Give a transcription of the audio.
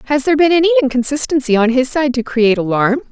Has there been any inconsistency on his side to create alarm?